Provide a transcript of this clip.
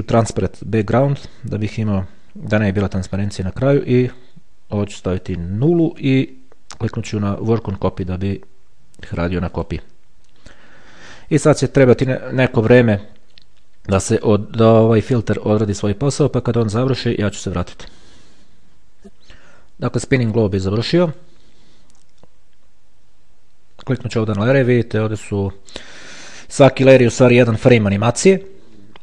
transparent background da ne je bila transparencija na kraju i ovo ću staviti 0 i kliknut ću na work on copy da bi radio na kopiji. I sad će trebati neko vreme da ovaj filter odradi svoj posao, pa kad on završi ja ću se vratiti. Dakle, spinning globe je završio. Kliknut ću ovdje na layere, vidite ovdje su svaki layer je u stvari jedan frame animacije.